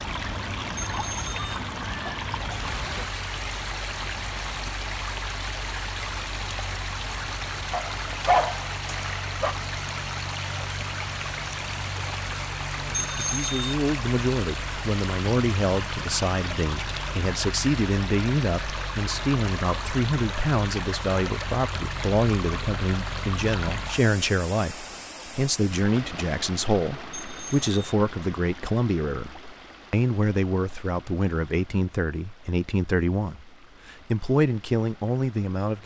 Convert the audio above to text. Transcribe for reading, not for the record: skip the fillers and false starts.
These were ruled the majority when the minority held to the side of danger. They had succeeded in digging up and stealing about 300 pounds of this valuable property belonging to the company in general, share and share alike. Hence they journeyed to Jackson's Hole, which is a fork of the Great Columbia River, and where they were throughout the winter of 1830 and 1831, employed in killing only the amount of